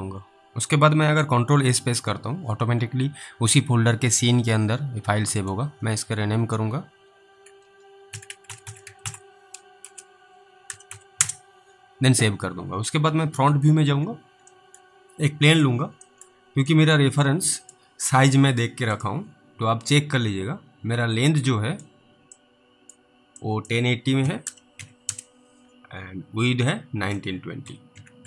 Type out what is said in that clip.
उसके बाद मैं अगर Ctrl A प्रेस करता हूँ ऑटोमेटिकली उसी फोल्डर के सीन के अंदर फाइल सेव होगा। मैं इसका रीनेम करूँगा। देन सेव कर दूंगा। उसके बाद मैं फ्रंट व्यू में जाऊँगा, एक प्लेन लूँगा क्योंकि मेरा रेफरेंस साइज में देख के रखा हूँ, तो आप चेक कर लीजिएगा। मेरा लेंथ जो है वो 1080 में है एंड विड्थ है 1920।